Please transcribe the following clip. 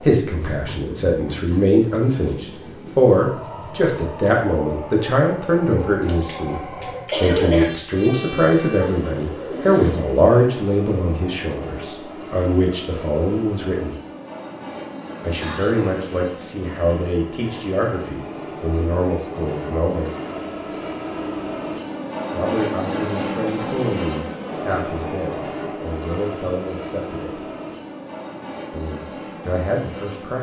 His compassionate sentence remained unfinished, for, just at that moment, the child turned over in his sleep, and to the extreme surprise of everybody, there was a large label on his shoulders, on which the following was written: "I should very much like to see how they teach geography in the normal school in Melbourne." Robert offered his friend Tony half his bed, and the little fellow accepted it. And I had the first prize.